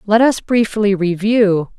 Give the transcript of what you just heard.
Let us briefly review